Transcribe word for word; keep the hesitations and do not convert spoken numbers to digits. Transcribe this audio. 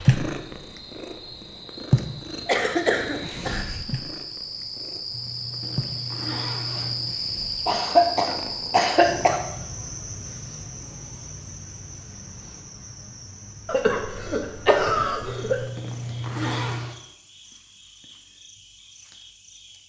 (no speech)